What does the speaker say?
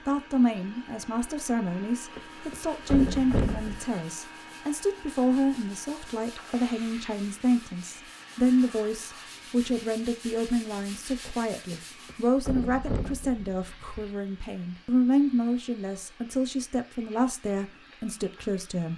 that domain as Master of Ceremonies, had stopped Jing Chen on the terrace and stood before her in the soft light of the hanging Chinese lanterns. Then the voice, which had rendered the opening lines so quietly, rose in a rapid crescendo of quivering pain, and remained motionless until she stepped from the last stair and stood close to him.